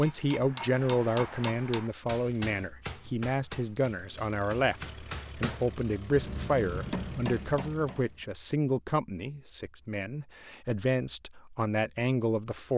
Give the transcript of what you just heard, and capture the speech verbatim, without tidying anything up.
Once he outgeneraled our commander in the following manner. He massed his gunners on our left, and opened a brisk fire, under cover of which a single company (six men) advanced on that angle of the fort.